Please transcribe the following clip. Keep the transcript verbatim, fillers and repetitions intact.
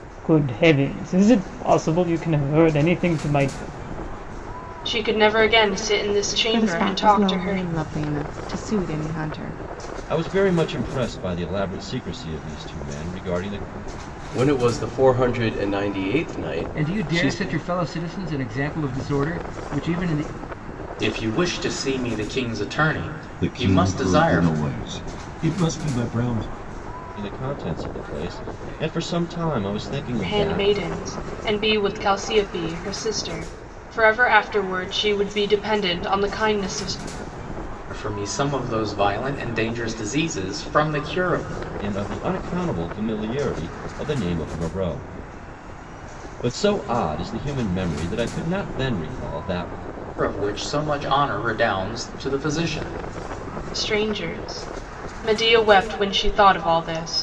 Good heavens, is it possible you can have heard anything to my... She could never again sit in this chamber and talk to her. And lovely enough to suit any hunter. I was very much impressed by the elaborate secrecy of these two men regarding the... When it was the four hundred ninety-eighth night... And do you dare set your fellow citizens an example of disorder, which even in the... If you wish to see me the king's attorney, the king you must desire for ways. It must be my brown... In the contents of the place, and for some time I was thinking of handmaidens, and be with Chalciope, her sister. Forever afterward she would be dependent on the kindness of... For me some of those violent and dangerous diseases from the cure of them. And of the unaccountable familiarity of the name of Moreau. But so odd is the human memory that I could not then recall that of which so much honor redounds to the physician. Strangers. Medea wept when she thought of all this.